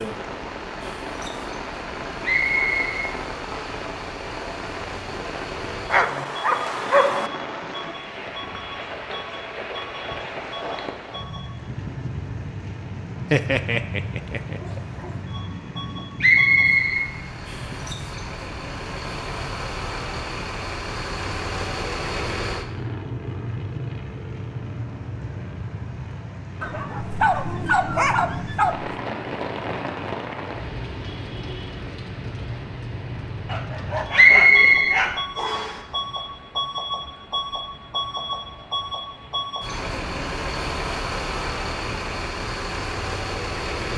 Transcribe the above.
(no speech)